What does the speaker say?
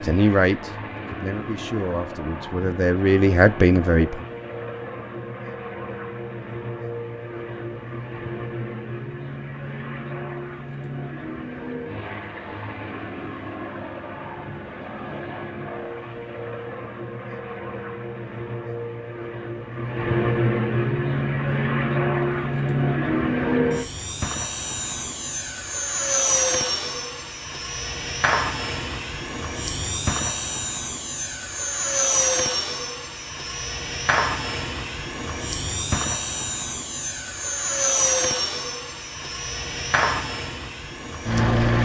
At any rate, I could never be sure afterwards whether there really had been a very